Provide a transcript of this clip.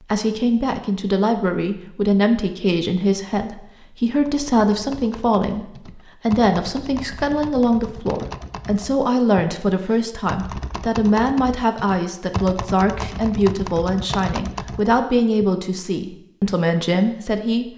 As he came back into the library with an empty cage in his hand, he heard the sound of something falling, and then of something scuttling along the floor. And so I learned for the first time that a man might have eyes that looked dark and beautiful and shining without being able to see. "Gentleman Jim," said he,